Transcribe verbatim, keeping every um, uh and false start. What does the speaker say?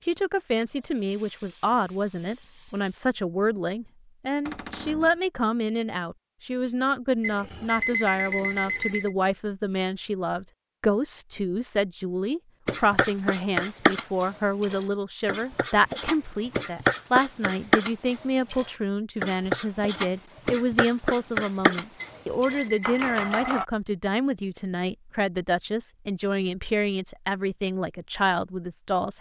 She took a fancy to me, which was odd, wasn't it, when I'm such a worldling? And she let me come in and out. She was not good enough, not desirable enough to be the wife of the man she loved. Ghosts too, said Julie, crossing her hands before her with a little shiver. That completes it. Last night, did you think me a poltroon to vanish as I did? It was the impulse of a moment. I ordered the dinner. I might have come to dine with you tonight, cried the Duchess, enjoying and peering into everything like a child with its doll's